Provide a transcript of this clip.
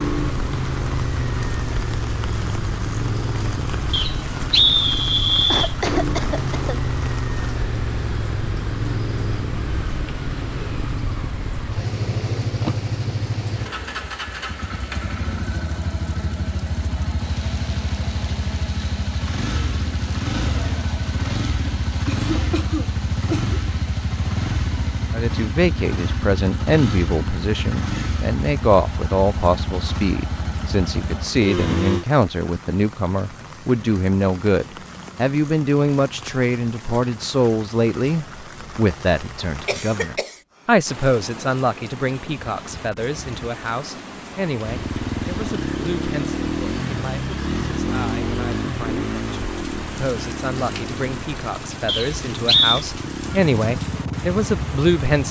To vacate his present enviable position and make off with all possible speed, since he could see that an encounter with the newcomer would do him no good. "Have you been doing much trade in departed souls lately?" With that he turned to the governor. "I suppose it's unlucky to bring peacock's feathers into a house. Anyway, there was a blue pencil book in my hostess's eye when I took my revenge. Suppose it's unlucky to bring peacock's feathers into a house. Anyway, there was a blue pencil